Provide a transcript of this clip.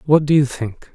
What do you think?